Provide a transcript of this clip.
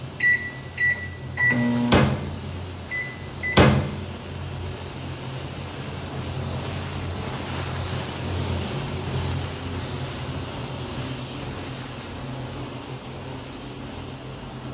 (no speech)